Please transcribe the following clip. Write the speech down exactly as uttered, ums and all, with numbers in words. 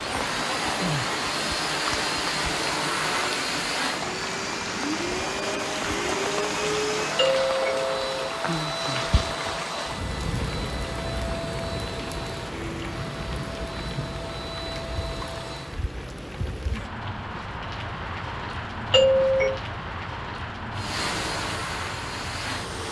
(no speech)